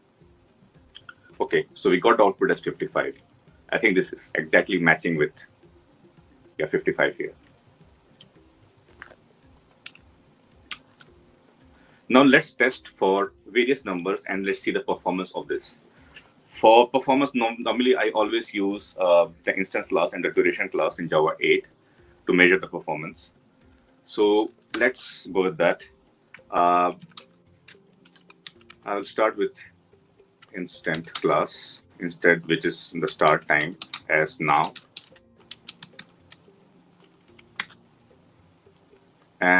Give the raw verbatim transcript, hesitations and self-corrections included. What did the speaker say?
Okay, so we got the output as fifty-five. I think this is exactly matching with yeah, fifty-five here. Now let's test for various numbers and let's see the performance of this. For performance, normally I always use uh, the instance class and the duration class in Java eight to measure the performance. So let's go with that. Uh, I will start with instant class instead, which is in the start time as now. And